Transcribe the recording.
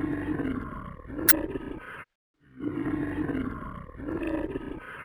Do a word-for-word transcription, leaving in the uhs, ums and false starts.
(no speech)